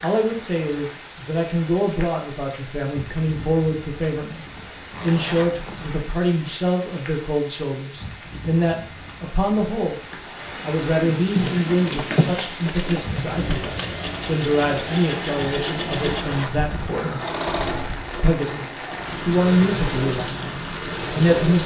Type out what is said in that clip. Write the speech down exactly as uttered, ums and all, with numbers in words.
All I would say is that I can go abroad without your family coming forward to favor me. In short, with a parting shove of their cold shoulders, in that, upon the whole, I would rather leave England with such impetus as I possess, than derive any acceleration of it from that quarter. Peggotty, who wanted me to do that, and yet to Mister